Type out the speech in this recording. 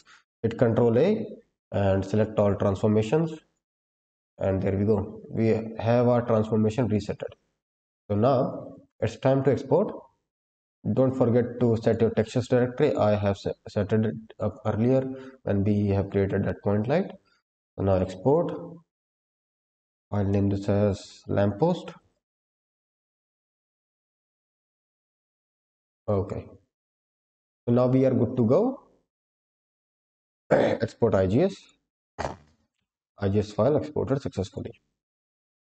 hit Ctrl A and select all transformations, and there we go, we have our transformation resetted. So now it's time to export. Don't forget to set your textures directory. I have set it up earlier when we have created that point light. So now export. I'll name this as lamppost. Okay, so now we are good to go. Export IGS file exported successfully.